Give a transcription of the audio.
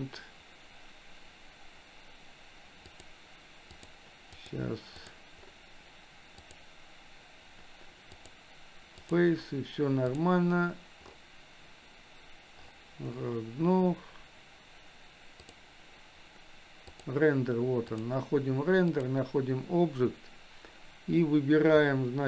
Сейчас Face, и все нормально. Разгнул. Рендер, вот он. Находим рендер, находим Object и выбираем, значит,